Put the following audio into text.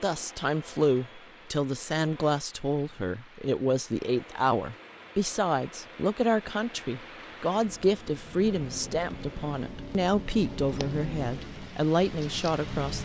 Thus time flew, till the sand glass told her it was the 8th hour. Besides, look at our country! God's gift of freedom is stamped upon it. Now peeped over her head. A lightning shot across